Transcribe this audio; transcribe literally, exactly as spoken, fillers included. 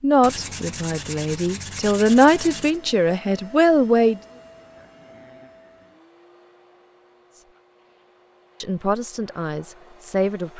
"Not," replied the lady, "till the knight adventurer had well weighed and Protestant eyes savoured of